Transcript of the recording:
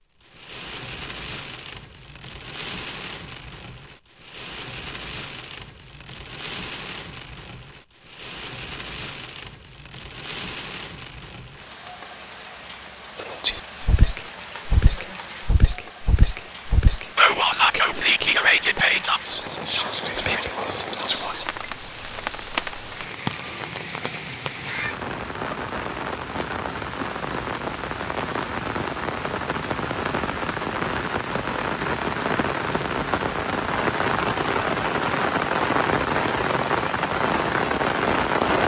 (no speech)